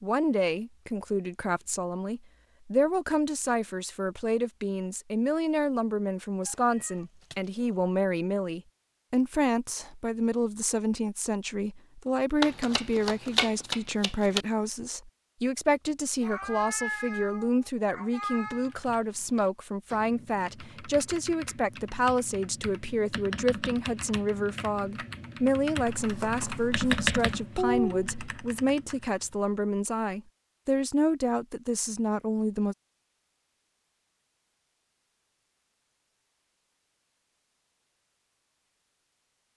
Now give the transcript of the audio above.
"One day," concluded Kraft solemnly, "there will come to Cypher's for a plate of beans a millionaire lumberman from Wisconsin, and he will marry Millie." In France, by the middle of the 17th century, the library had come to be a recognized feature in private houses. You expected to see her colossal figure loom through that reeking blue cloud of smoke from frying fat, just as you expect the Palisades to appear through a drifting Hudson River fog. Millie, like some vast virgin stretch of pine woods, was made to catch the lumberman's eye. There is no doubt that this is not only the most